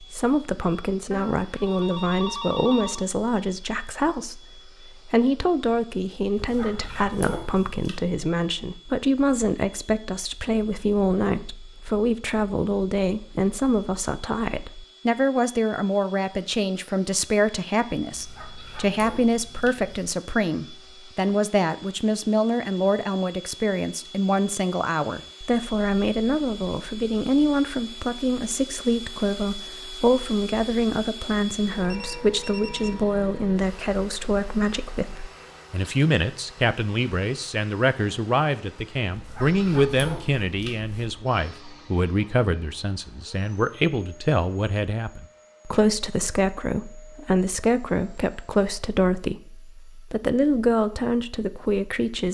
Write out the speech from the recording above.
Some of the pumpkins now ripening on the vines were almost as large as Jack's house, and he told Dorothy he intended to add another pumpkin to his mansion. "But you mustn't expect us to play with you all night, for we've traveled all day, and some of us are tired." Never was there a more rapid change from despair to happiness perfect and supreme, than was that which Miss Milner and Lord Elmwood experienced in one single hour. "Therefore I made another law forbidding anyone from plucking a 6-leaved clover, or from gathering other plants and herbs which the witches boil in their kettles to work magic with." In a few minutes, Captain Leebrace and the wreckers arrived at the camp, bringing with them Kennedy and his wife, who had recovered their senses and were able to tell what had happened. Close to the Scarecrow, and the Scarecrow kept close to Dorothy. But the little girl turned to the queer creatures